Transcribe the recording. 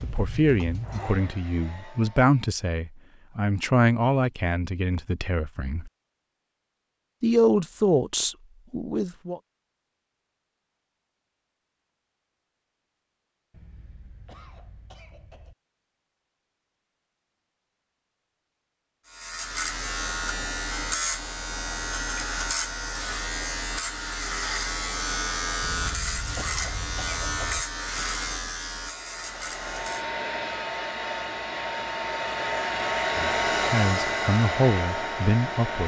The Porphyrion, according to you, was bound to say, "I am trying all I can to get into the tariff ring." The old thoughts, with what has, on the whole, been upward.